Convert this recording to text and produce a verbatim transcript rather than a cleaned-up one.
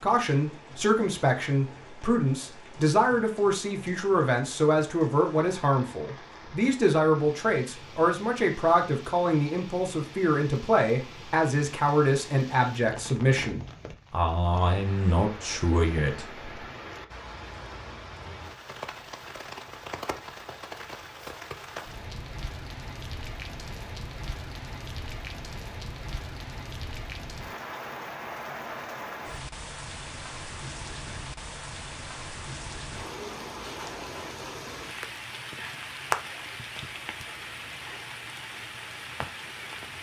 Caution, circumspection, prudence, desire to foresee future events so as to avert what is harmful. These desirable traits are as much a product of calling the impulse of fear into play as is cowardice and abject submission. I'm not sure yet.